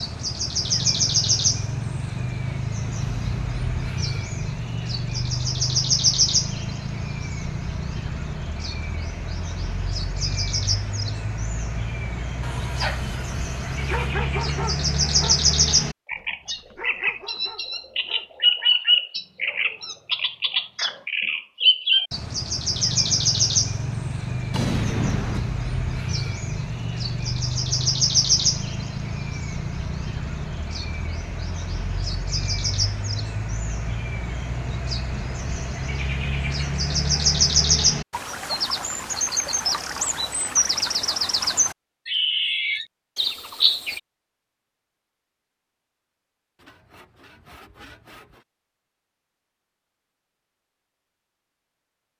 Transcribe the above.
(no speech)